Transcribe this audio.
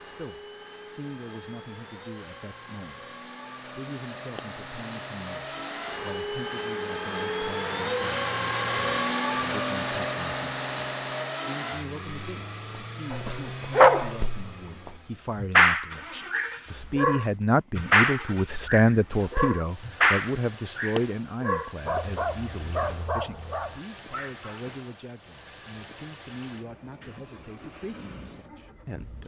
Still, seeing there was nothing he could do at that moment, busied himself in preparing some milk, while attentively watching what part of the enclosure was the door, of which I kept watching. "Seems you will open the gate." But seeing the smoke coming too well from the wood, he fired in that direction. The Speedy had not been able to withstand a torpedo that would have destroyed an ironclad as easily as a fishing rod. "These pirates are regular jackdaws, and it seems to me we ought not to hesitate to treat them as such." "And